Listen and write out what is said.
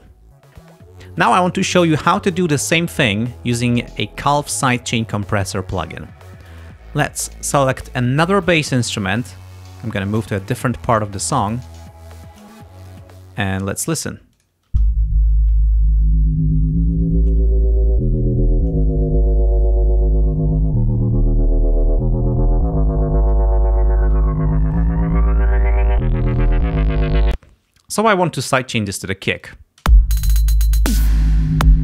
Now I want to show you how to do the same thing using a Calf Sidechain Compressor plugin. Let's select another bass instrument. I'm going to move to a different part of the song. And let's listen. So I want to sidechain this to the kick.